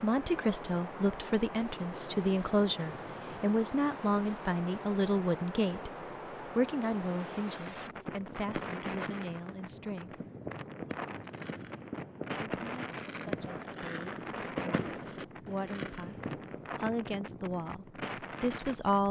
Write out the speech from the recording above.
Monte Cristo looked for the entrance to the enclosure, and was not long in finding a little wooden gate, working on willow hinges, and fastened with a nail and string. Implements such as spades, rakes, watering pots, hung against the wall. This was all